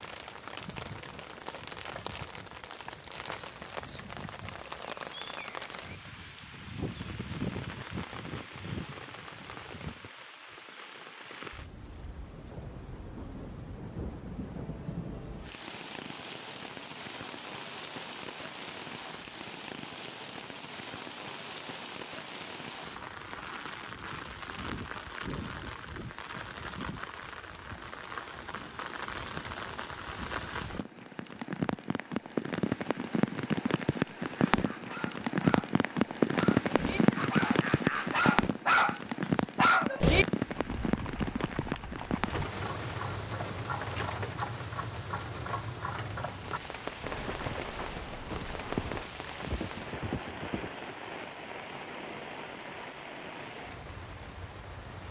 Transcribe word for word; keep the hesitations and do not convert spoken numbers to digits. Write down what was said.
(no speech)